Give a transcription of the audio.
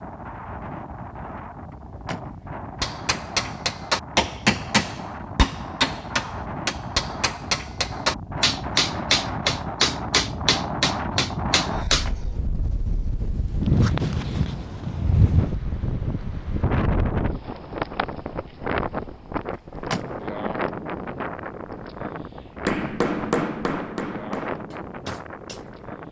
(no speech)